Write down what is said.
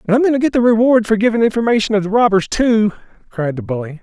And I'm going to get the reward for giving information of the robbers, too, cried the bully.